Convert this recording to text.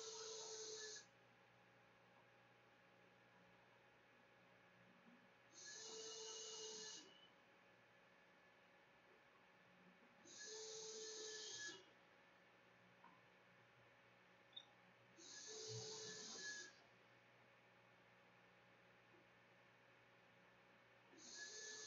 (no speech)